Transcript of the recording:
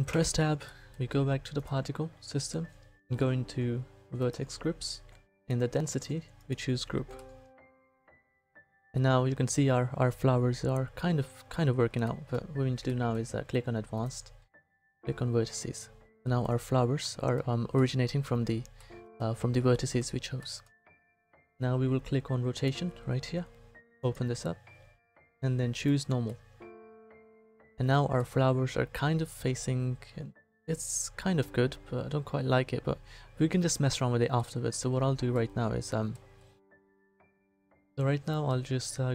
Press tab, we go back to the particle system and go into vertex groups. In the density, we choose group. And now you can see our flowers are kind of working out. But what we need to do now is click on advanced, click on vertices. Now our flowers are originating from the vertices we chose. Now we will click on rotation right here, open this up, and then choose normal. And now our flowers are kind of facing, it's kind of good, but I don't quite like it, but we can just mess around with it afterwards. So what I'll do right now is, so right now I'll just